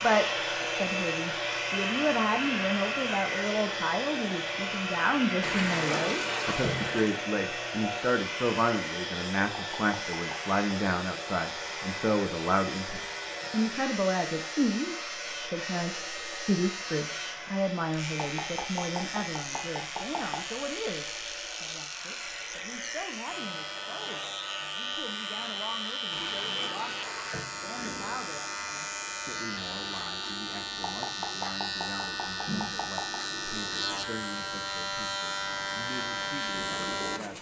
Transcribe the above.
But, said Hervey, if you had had me run over that little child who was stooping down just in my way. I touched the Fury's leg, and he started so violently that a massive plaster went sliding down outside and fell with a loud impact. Incredible as it seems, said Clarence, it is true. I admire her ladyship more than ever I did. Damn, so it is, said Ratcliffe. But he's so heavy and exposed. He pulled me down along with him because of the rock and the powder, actually. Slightly more alive were the actual Martians lying beyond it in the sunset light, panting, stirring ineffectual tentacles, and made repeatedly out of cold grass